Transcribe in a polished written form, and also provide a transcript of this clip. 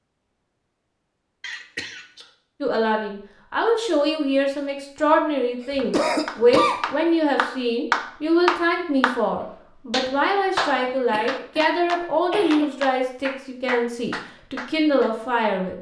To Aladdin. I will show you here some extraordinary things, which, when you have seen, you will thank me for. But while I strike a light, gather up all the used dry sticks you can see to kindle a fire with.